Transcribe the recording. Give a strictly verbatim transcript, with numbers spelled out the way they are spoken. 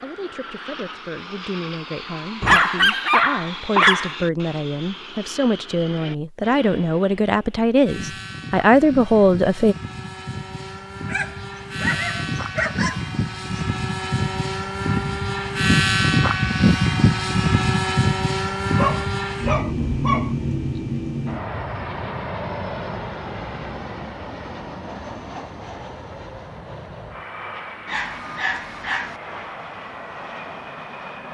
A little trip to Fredericksburg would do me no great harm, thought he, for I, poor beast of burden that I am, have so much to annoy me that I don't know what a good appetite is. I either behold a fa-